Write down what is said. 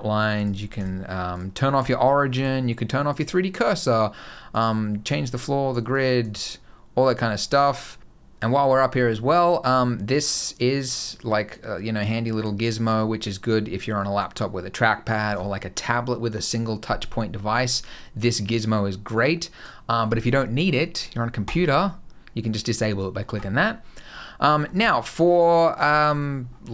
aligned. You can turn off your origin. You can turn off your 3D cursor, change the floor, the grid, all that kind of stuff. And while we're up here as well, this is like, you know, handy little gizmo, which is good if you're on a laptop with a trackpad or like a tablet with a single touch point device. This gizmo is great. But if you don't need it, you're on a computer, you can just disable it by clicking that. Now for